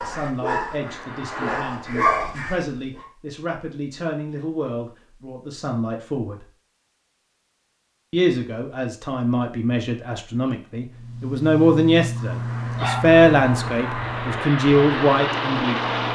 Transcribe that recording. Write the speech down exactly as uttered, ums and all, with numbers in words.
Sunlight edged the distant mountains, and presently this rapidly turning little world brought the sunlight forward. Years ago, as time might be measured astronomically, it was no more than yesterday. This fair landscape was congealed white and bleak,